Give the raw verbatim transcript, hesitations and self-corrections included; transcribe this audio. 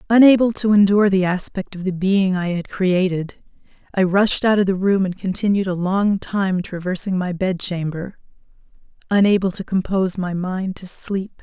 Unable to endure the aspect of the being I had created, I rushed out of the room and continued a long time traversing my bedchamber, unable to compose my mind to sleep.